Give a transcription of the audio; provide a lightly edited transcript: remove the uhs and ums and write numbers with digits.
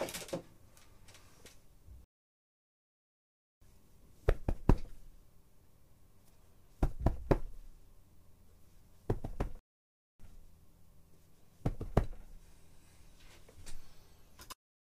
(no speech)